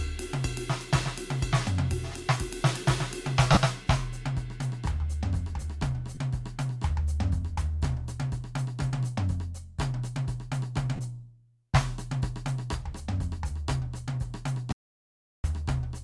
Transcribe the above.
(no speech)